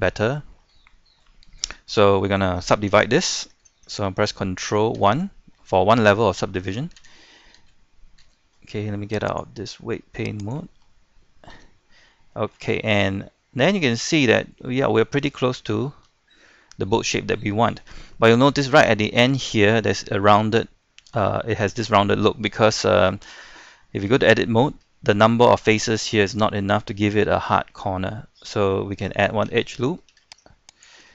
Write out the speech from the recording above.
better. So we're gonna subdivide this. So I'll press Ctrl 1 for one level of subdivision. Okay, let me get out of this weight pane mode. Okay, and then you can see that we're pretty close to the boat shape that we want. But you'll notice right at the end here, there's a rounded. It has this rounded look because if you go to edit mode, the number of faces here is not enough to give it a hard corner. So we can add one edge loop.